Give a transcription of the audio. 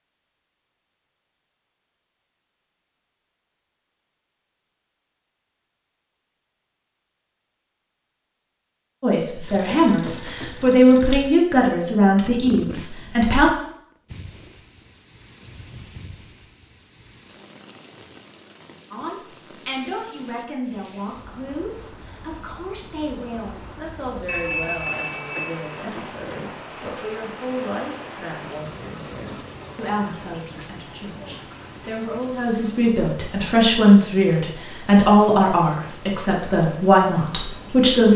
boys with their hammers, for they were putting new gutters around the eaves, and pounding on. And don't you reckon they'll want clues? Of course they will. That's all very well as a beginning episode, but for your whole life, Matt won't do here. New almshouses and a church. There were old houses rebuilt and fresh ones reared, and all are ours, except the why not, which the